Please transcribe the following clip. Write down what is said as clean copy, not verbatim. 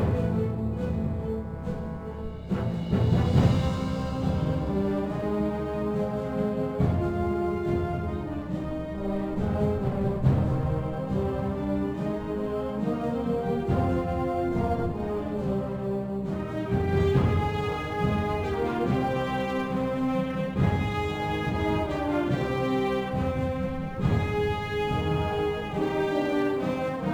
(no speech)